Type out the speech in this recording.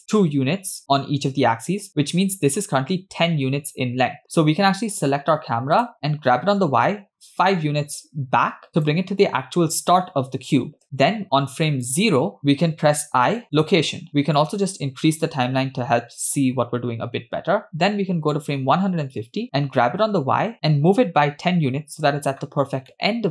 2 units on each of the axes, which means this is currently 10 units in length. So we can actually select our camera and grab it on the Y 5 units back to bring it to the actual start of the cube. Then on frame 0, we can press I, location. We can also just increase the timeline to help see what we're doing a bit better. Then we can go to frame 150 and grab it on the Y and move it by 10 units so that it's at the perfect end of